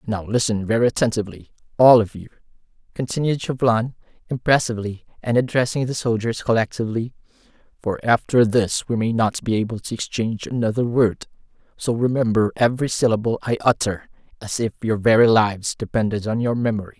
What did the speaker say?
Now listen very attentively, all of you," continued Chauvelin impressively and addressing the soldiers collectively, "for after this we may not be able to exchange another word. So remember every syllable I utter, as if your very lives depended on your memory.